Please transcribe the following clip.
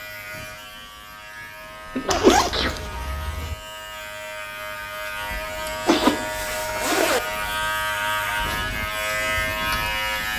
(no speech)